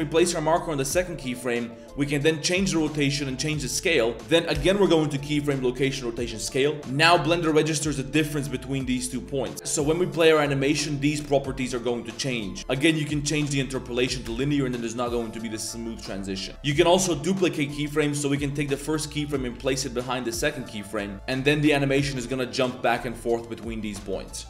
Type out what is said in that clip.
We place our marker on the second keyframe, we can then change the rotation and change the scale. Then again, we're going to keyframe, location, rotation, scale. Now Blender registers the difference between these 2 points. So when we play our animation, these properties are going to change. Again, you can change the interpolation to linear and then there's not going to be this smooth transition. You can also duplicate keyframes, so we can take the first keyframe and place it behind the second keyframe, and then the animation is going to jump back and forth between these points.